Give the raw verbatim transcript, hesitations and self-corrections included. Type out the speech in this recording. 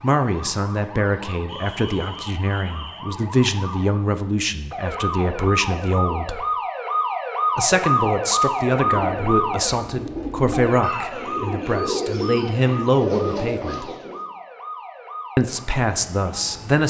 Marius on that barricade after the octogenarian was the vision of the young revolution after the apparition of the old. A second bullet struck the other guard who had assaulted Courfeyrac in the breast and laid him low on the pavement. Minutes passed thus. Then a